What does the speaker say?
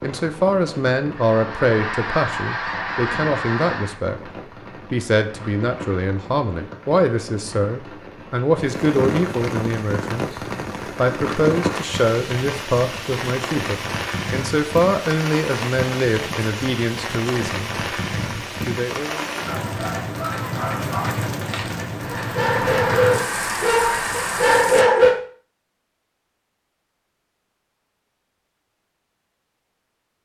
Insofar as men are a prey to passion, they cannot in that respect be said to be naturally in harmony. Why this is so, and what is good or evil in the emotions, I propose to show in this part of my treatise. Insofar only as men live in obedience to reason, do they all...